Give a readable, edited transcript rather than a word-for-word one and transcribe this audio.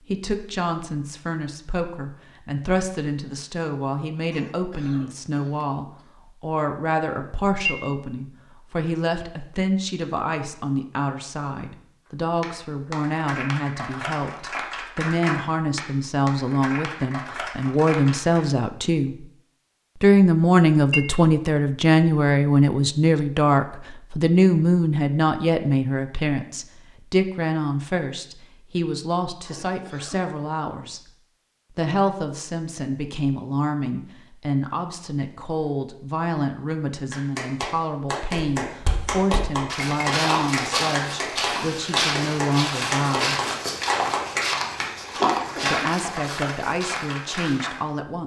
He took Johnson's furnace poker and thrust it into the stove while he made an opening in the snow wall, or rather a partial opening, for he left a thin sheet of ice on the outer side. The dogs were worn out and had to be helped. The men harnessed themselves along with them and wore themselves out too. During the morning of the 23rd of January, when it was nearly dark, for the new moon had not yet made her appearance, Dick ran on first. He was lost to sight for several hours. The health of Simpson became alarming. An obstinate cold, violent rheumatism, and intolerable pain forced him to lie down on the sledge, which he could no longer drive. The aspect of the ice field changed all at once.